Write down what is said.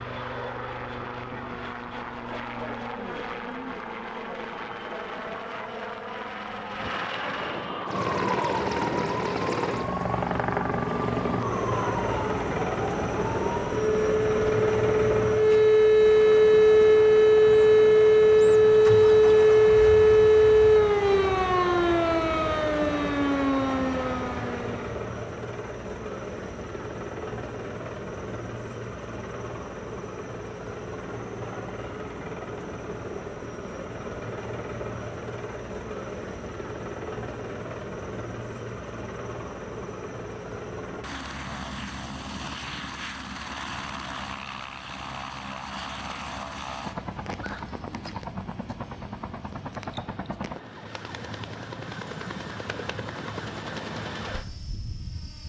(no speech)